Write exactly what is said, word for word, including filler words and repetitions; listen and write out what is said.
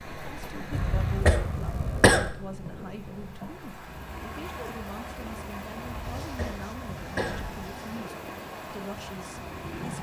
stupid bubble it wasn't a high root. The occasional remarks from his companion causing the alarm of the Rushes.